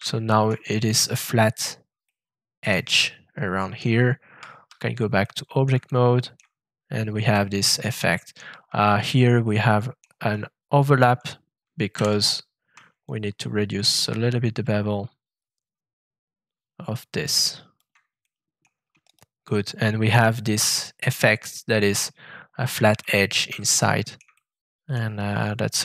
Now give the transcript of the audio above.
So now it is a flat edge around here. Can go back to object mode, and we have this effect. Here we have an overlap because we need to reduce a little bit the bevel of this. Good, and we have this effect that is a flat edge inside, and that's